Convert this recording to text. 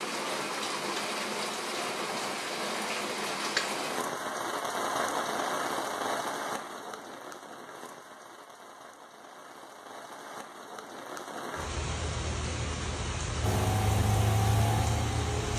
(no speech)